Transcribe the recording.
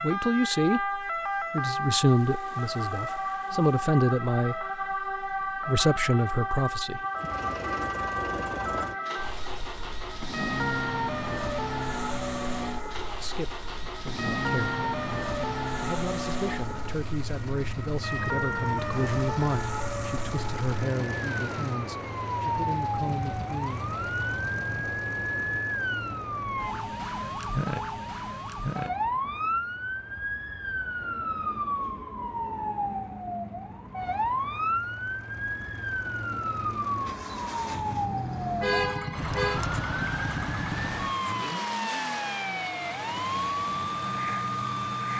Wait till you see, resumed Mrs. Duff, somewhat offended at my reception of her prophecy. Skip did not care for it. I had not a suspicion that Turkey's admiration of Elsie could ever come into collision with mine. She twisted her hair with eager hands. She put in the comb with broom.